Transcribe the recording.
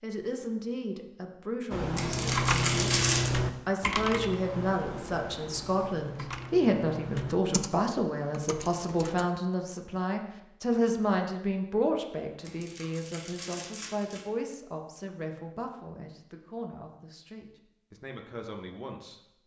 It is indeed a brutal industry. I suppose you have none such in Scotland." He had not even thought of Butterwell as a possible fountain of supply, till his mind had been brought back to the affairs of his office by the voice of Sir Raffle Buffle at the corner of the street. "His name occurs only once.